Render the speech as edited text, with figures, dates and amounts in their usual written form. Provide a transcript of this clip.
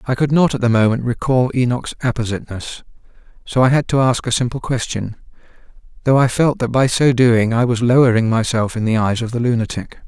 I could not at the moment recall Enoch's appositeness, so I had to ask a simple question, though I felt that by so doing I was lowering myself in the eyes of the lunatic.